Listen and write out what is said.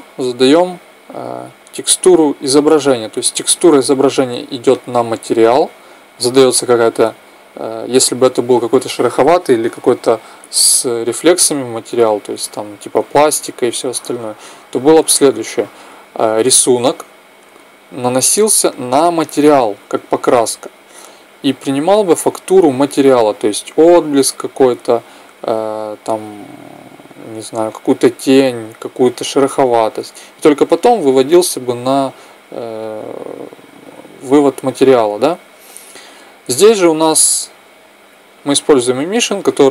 задаем текстуру изображения. То есть текстура изображения идет на материал, задается какая-то, если бы это был какой-то шероховатый или какой-то с рефлексами материал, то есть там типа пластика и все остальное, то было бы следующее. Рисунок наносился на материал, как покраска, и принимал бы фактуру материала, то есть отблеск какой-то, там, не знаю, какую-то тень, какую-то шероховатость. И только потом выводился бы на вывод материала, да? Здесь же у нас мы используем emission, который